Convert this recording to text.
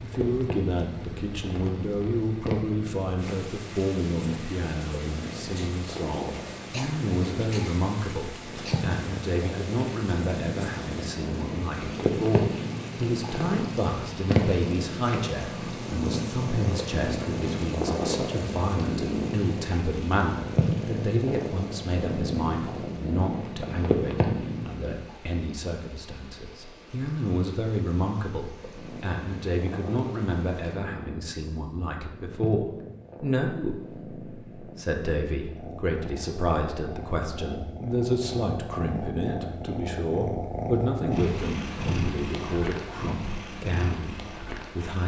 If you're looking at the kitchen window, you'll probably find her performing on the piano and singing a song. Anne was very remarkable, and Davy could not remember ever having seen one like it before. He was tied fast in a baby's high chair, and was thumping his chest with his wings in such a violent and ill-tempered manner that Davy at once made up his mind not to aggravate him under any circumstances. Piano was very remarkable, and Davy could not remember ever having seen one like it before. "No," said Davy, greatly surprised at the question. "There's a slight crimp in it, to be sure, but nothing with an only recorded crump." Anne, with high